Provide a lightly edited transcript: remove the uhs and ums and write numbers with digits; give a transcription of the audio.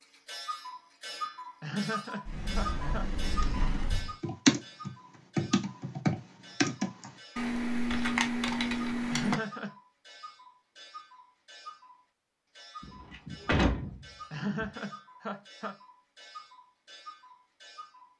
(no speech)